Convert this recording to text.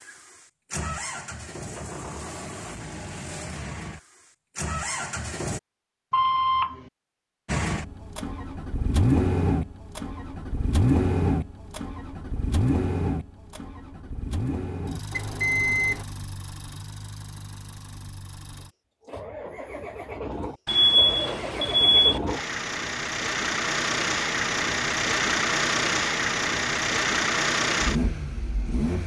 (no speech)